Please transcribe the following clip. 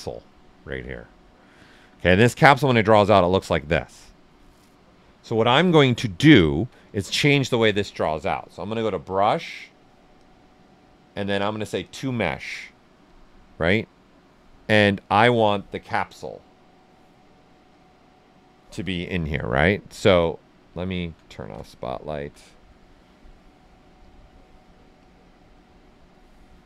right here. Okay, this capsule, when it draws out, it looks like this. So what I'm going to do is change the way this draws out. So I'm going to go to brush, and then I'm going to say to mesh, right? And I want the capsule to be in here, right? So let me turn off spotlight.